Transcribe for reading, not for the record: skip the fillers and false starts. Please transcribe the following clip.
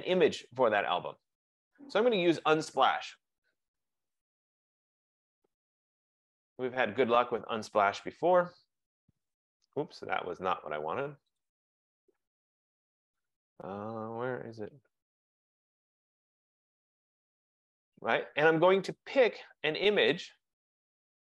image for that album. So I'm going to use Unsplash. We've had good luck with Unsplash before. Oops, that was not what I wanted. Where is it? Right, and I'm going to pick an image